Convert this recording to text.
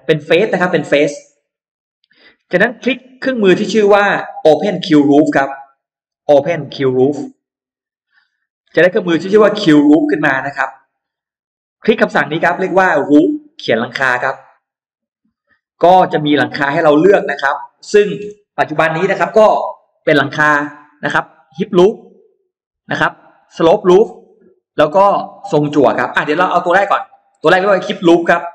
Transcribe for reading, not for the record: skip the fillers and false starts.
เป็นเฟสนะครับเป็นเฟสจากนั้นคลิกเครื่องมือที่ชื่อว่า Open QRoof ครับ Open QRoof จะได้เครื่องมือที่ชื่อว่า QRoof ขึ้นมานะครับคลิกคำสั่งนี้ครับเรียกว่า Roof เขียนหลังคาครับก็จะมีหลังคาให้เราเลือกนะครับซึ่งปัจจุบันนี้นะครับก็เป็นหลังคานะครับ Hip Roof นะครับ Slope Roof แล้วก็ทรงจั่วครับเดี๋ยวเราเอาตัวแรกก่อนตัวแรกเรียกว่า Hip Roof ครับ